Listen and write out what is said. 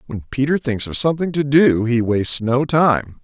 When Peter thinks of something to do, he wastes no time.